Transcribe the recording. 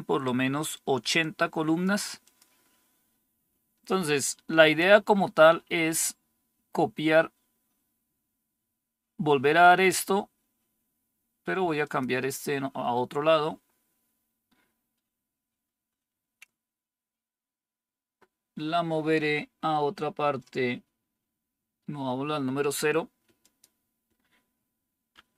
por lo menos 80 columnas. Entonces, la idea como tal es copiar, volver a dar esto, pero voy a cambiar este a otro lado. La moveré a otra parte, movámoslo al número 0.